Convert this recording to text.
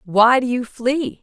Why do you flee?